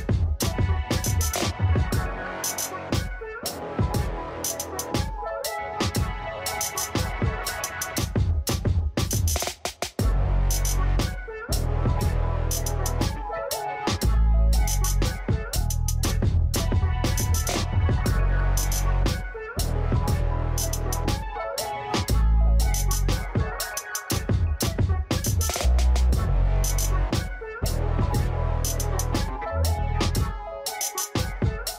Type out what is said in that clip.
(no speech)